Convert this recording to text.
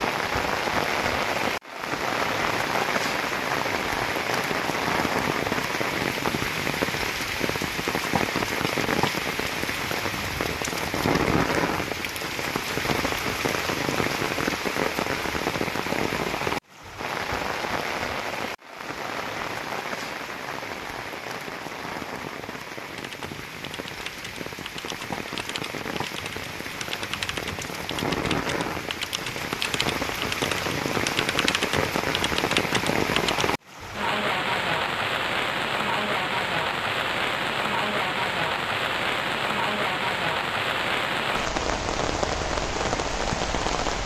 (no speech)